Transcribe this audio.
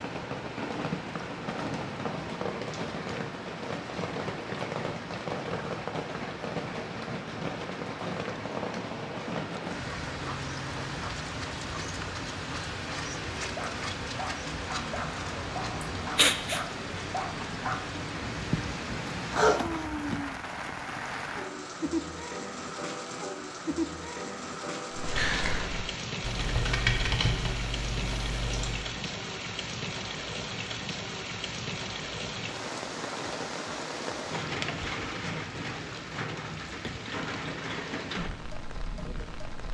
(no speech)